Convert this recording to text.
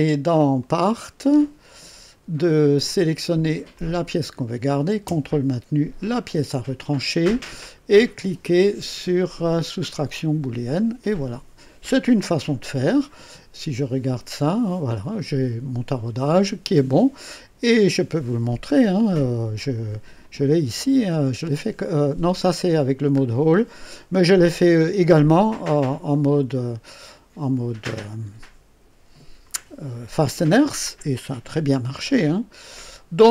Et dans Part, de sélectionner la pièce qu'on veut garder, CTRL maintenu, la pièce à retrancher, et cliquer sur soustraction booléenne, et voilà. C'est une façon de faire. Si je regarde ça, hein, voilà, j'ai mon taraudage qui est bon, et je peux vous le montrer, hein, je l'ai ici, je l'ai fait, non ça c'est avec le mode Hall, mais je l'ai fait également en mode Fasteners, et ça a très bien marché, hein.